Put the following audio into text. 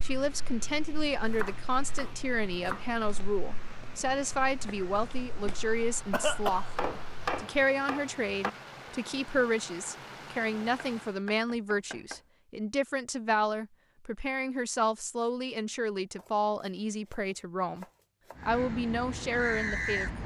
She lives contentedly under the constant tyranny of Hanno's rule, satisfied to be wealthy, luxurious, and slothful, to carry on her trade, to keep her riches, caring nothing for the manly virtues, indifferent to valor, preparing herself slowly and surely to fall an easy prey to Rome. I will be no sharer in the fate of